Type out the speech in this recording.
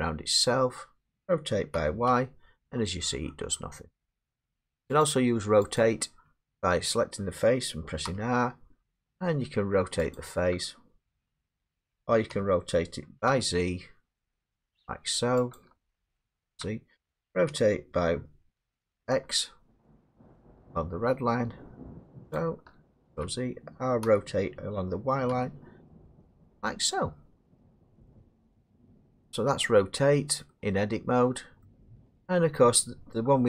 around itself, rotate by Y, and as you see, it does nothing. You can also use rotate by selecting the face and pressing R, and you can rotate the face, or you can rotate it by Z, like so. See, rotate by X on the red line, so Z, or rotate along the Y line, like so. So that's rotate in edit mode, and of course the one